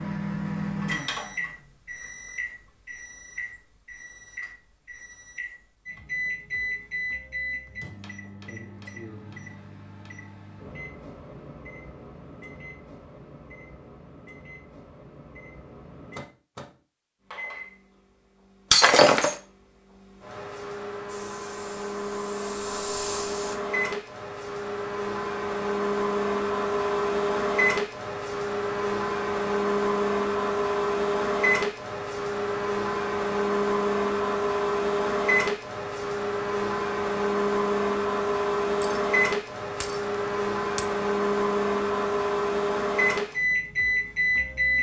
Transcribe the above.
Thank you.